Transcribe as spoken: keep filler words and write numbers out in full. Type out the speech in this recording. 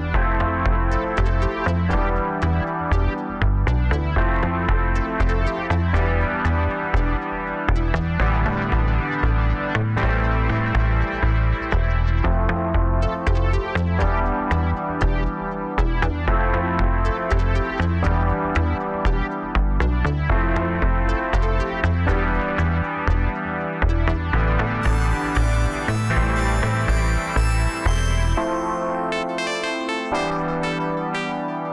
(no speech)